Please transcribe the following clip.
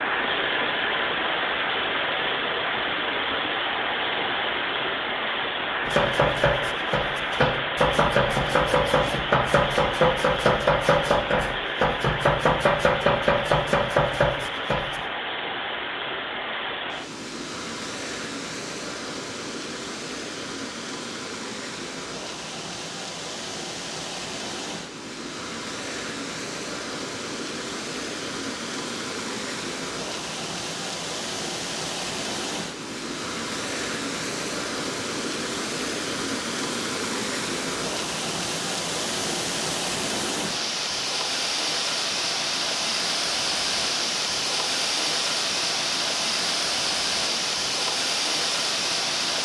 (no speech)